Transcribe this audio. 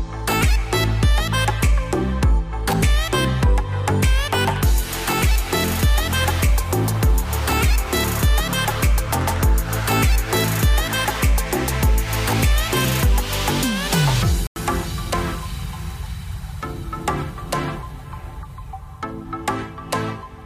(no speech)